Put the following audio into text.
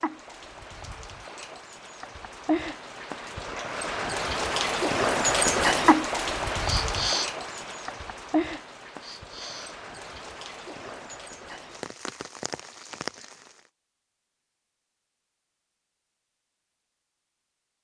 (no speech)